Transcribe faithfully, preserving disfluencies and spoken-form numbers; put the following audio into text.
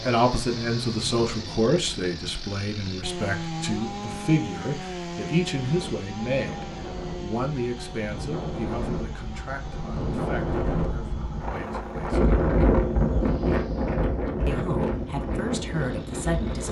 At opposite ends of the social course, they displayed in respect to the figure that each in his way made. One the expansive, the other the contractile effect of the perfect. They had first heard of the sudden